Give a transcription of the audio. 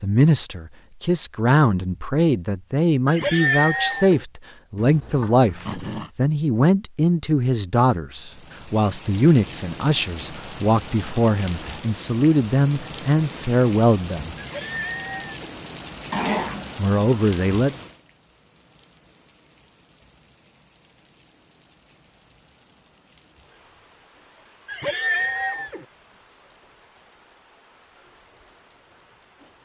The minister kissed ground and prayed that they might be vouchsafed length of life. Then he went in to his daughters, whilst the eunuchs and ushers walked before him and saluted them and farewelled them. Moreover, they let